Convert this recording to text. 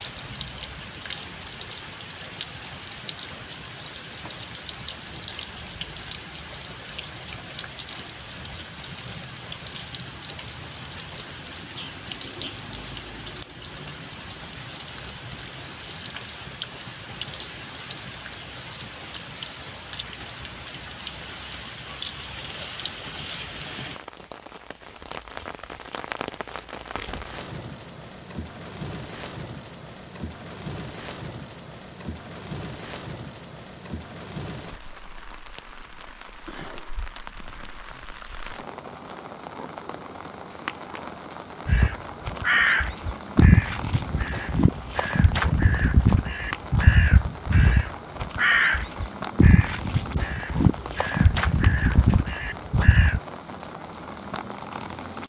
(no speech)